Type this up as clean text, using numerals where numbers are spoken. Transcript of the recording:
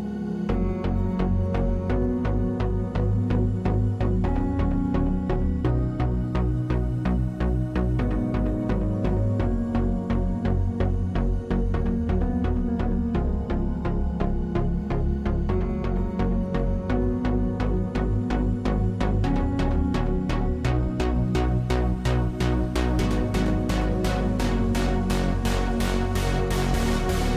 (no speech)